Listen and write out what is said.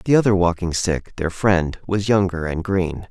The other walking stick, their friend, was younger and green.